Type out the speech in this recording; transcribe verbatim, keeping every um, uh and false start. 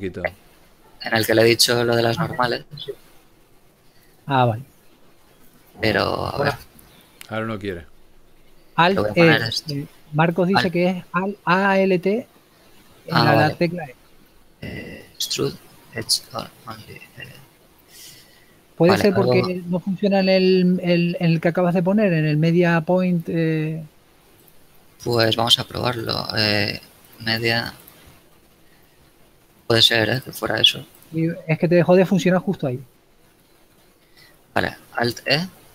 En el que le he dicho lo de las normales. Ah, vale. Pero, a ver. Ahora no quiere. Alt es, eh, Marcos dice vale. que es A L T en ah, la, vale. la tecla E. Eh, Strud, Edge, only, eh. Puede vale, ser porque algo... no funciona en el, el, en el que acabas de poner, en el media point. Eh... Pues vamos a probarlo. Eh, media. Puede ser, ¿eh? Que fuera eso. Y es que te dejó de funcionar justo ahí. Vale, Alt E.